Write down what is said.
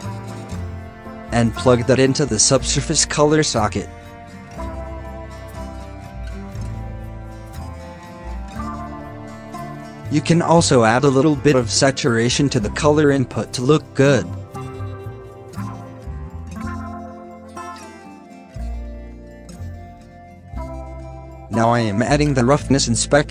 and plug that into the subsurface color socket. You can also add a little bit of saturation to the color input to look good. Now I am adding the roughness and specs